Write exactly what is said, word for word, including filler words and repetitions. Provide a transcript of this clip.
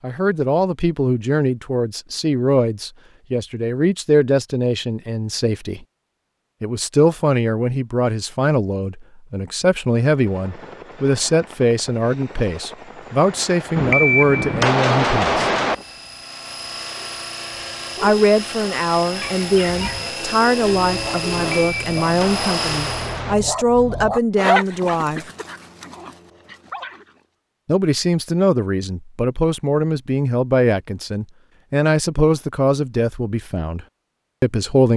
I heard that all the people who journeyed towards C-Roids yesterday reached their destination in safety. It was still funnier when he brought his final load, an exceptionally heavy one, with a set face and ardent pace, vouchsafing not a word to anyone he passed. I read for an hour, and then, tired alike of my book and my own company, I strolled up and down the drive. Nobody seems to know the reason, but a post-mortem is being held by Atkinson, and I suppose the cause of death will be found. Pip is holding